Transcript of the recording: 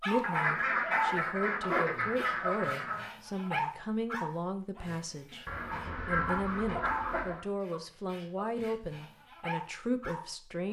midnight, she heard to her great horror someone coming along the passage, and in a minute her door was flung wide open, and a troop of strange